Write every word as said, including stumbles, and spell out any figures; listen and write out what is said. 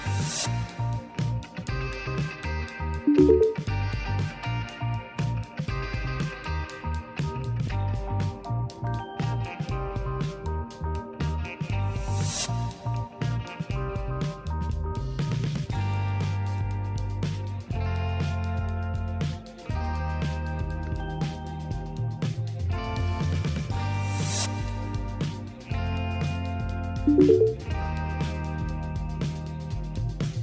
(no speech)